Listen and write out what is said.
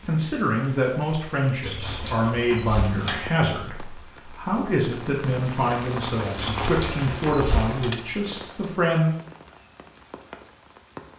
Considering that most friendships are made by mere hazard, how is it that men find themselves equipped and fortified with just the friend